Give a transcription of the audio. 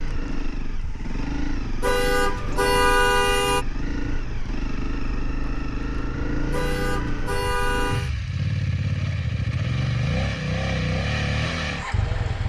(no speech)